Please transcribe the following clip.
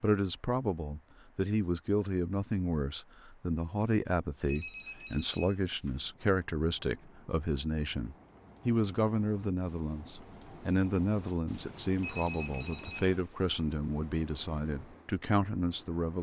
but it is probable that he was guilty of nothing worse than the haughty apathy and sluggishness characteristic of his nation. He was governor of the Netherlands, and in the Netherlands it seemed probable that the fate of Christendom would be decided. To countenance the revolution